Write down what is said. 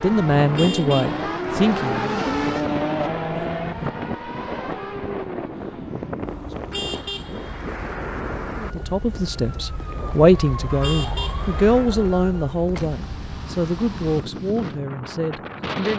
Then the man went away, thinking, at the top of the steps, waiting to go in. The girl was alone the whole day, so the good dwarfs warned her and said,